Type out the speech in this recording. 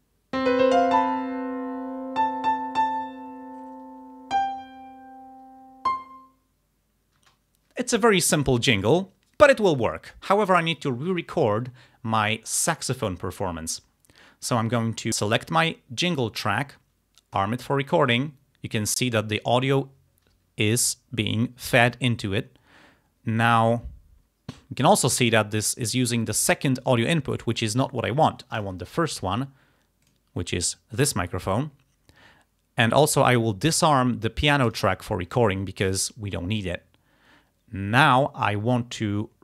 It's a very simple jingle, but it will work. However, I need to re-record my saxophone performance. So I'm going to select my jingle track, arm it for recording. You can see that the audio is being fed into it. Now, you can also see that this is using the second audio input, which is not what I want. I want the first one, which is this microphone. And also I will disarm the piano track for recording because we don't need it. Now I want to